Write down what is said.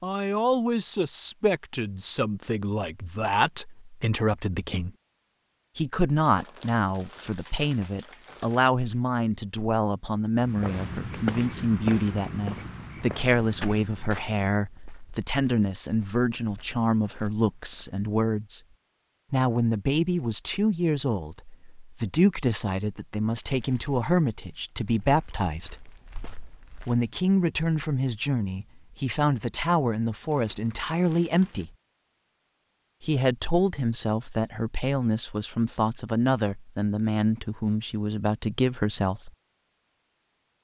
"I always suspected something like that," interrupted the king. He could not, now, for the pain of it, allow his mind to dwell upon the memory of her convincing beauty that night, the careless wave of her hair, the tenderness and virginal charm of her looks and words. Now, when the baby was 2 years old, the Duke decided that they must take him to a hermitage to be baptized. When the king returned from his journey, he found the tower in the forest entirely empty. He had told himself that her paleness was from thoughts of another than the man to whom she was about to give herself.